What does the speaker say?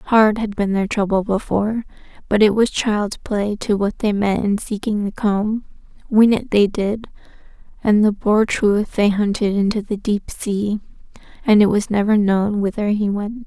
Hard had been their trouble before, but it was child's play to what they meant in seeking the comb. Win it they did, and the boar truth they hunted into the deep sea, and it was never known whither he went.